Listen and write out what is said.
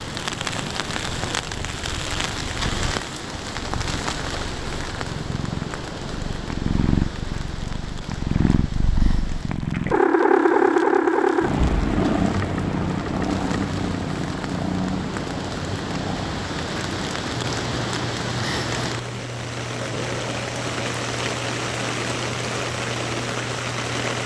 (no speech)